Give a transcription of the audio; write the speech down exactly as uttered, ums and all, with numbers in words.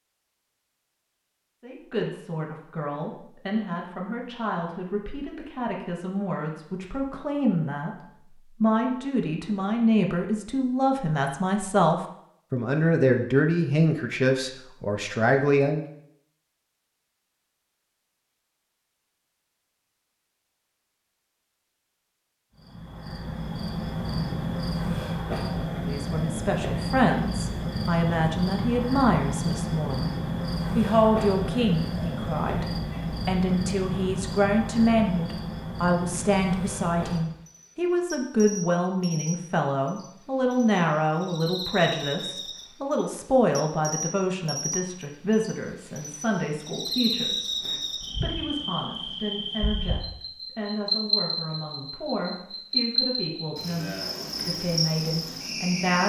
A good sort of girl, and had from her childhood repeated the catechism words which proclaim that my duty to my neighbor is to love him as myself. From under their dirty handkerchiefs or straggly These were his special friends. I imagine that he admires Miss Moore. Behold your king, he cried, and until he is grown to manhood, I will stand beside him. He was a good, well-meaning fellow, a little narrow, a little prejudiced, a little spoiled by the devotion of the district visitors and Sunday school teachers. But he was honest and energetic, and as a worker among the poor, few could have equaled him. Good day, maiden, and thou